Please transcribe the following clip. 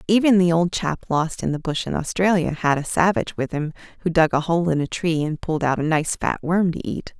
Even the old chap lost in the bush in Australia had a savage with him who dug a hole in a tree and pulled out a nice fat worm to eat.